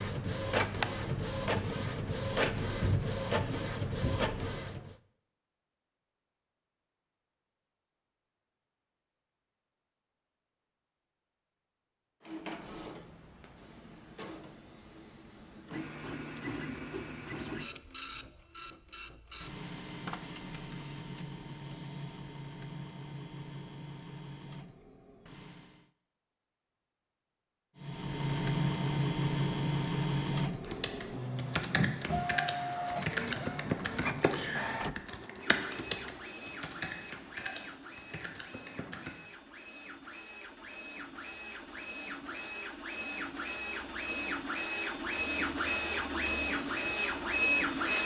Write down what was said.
(no speech)